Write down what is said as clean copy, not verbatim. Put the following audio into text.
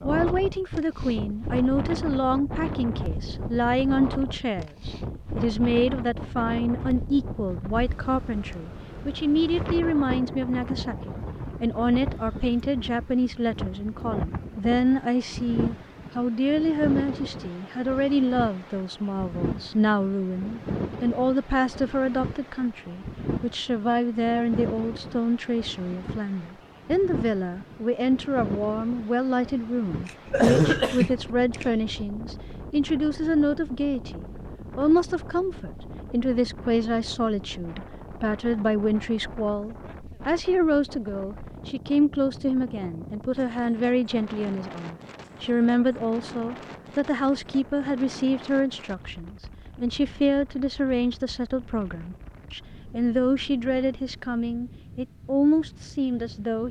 While waiting for the Queen, I notice a long packing case lying on 2 chairs. It is made of that fine, unequaled white carpentry which immediately reminds me of Nagasaki, and on it are painted Japanese letters in column. Then I see how dearly Her Majesty had already loved those marvels, now ruined, and all the past of her adopted country, which survived there in the old stone tracery of Flanders. In the villa, we enter a warm, well-lighted room, which, with its red furnishings, introduces a note of gaiety, almost of comfort, into this quasi-solitude, battered by wintry squall. As he arose to go, she came close to him again and put her hand very gently on his arm. She remembered also that the housekeeper had received her instructions, and she feared to disarrange the settled program. And though she dreaded his coming, it almost seemed as though